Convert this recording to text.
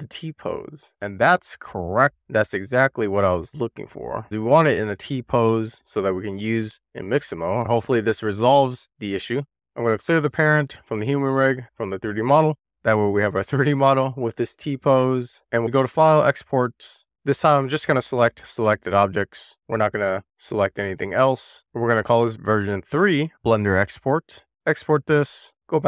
the T-pose. And that's correct. That's exactly what I was looking for. We want it in a T-pose so that we can use in Mixamo. Hopefully this resolves the issue. I'm going to clear the parent from the human rig, from the 3D model. That way we have our 3D model with this T-pose. And we go to File, Exports. This time I'm just going to select Selected Objects. We're not going to select anything else. We're going to call this version 3 Blender Export. Export this. Go back